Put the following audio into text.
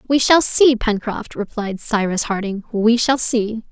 "We shall see, Pencroft," replied Cyrus Harding. "We shall see."